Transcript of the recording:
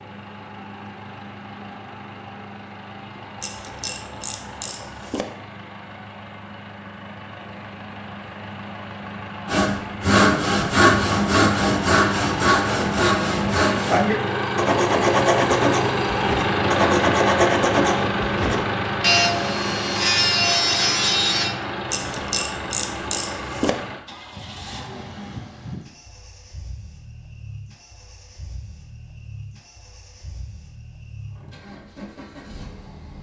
Lanjut.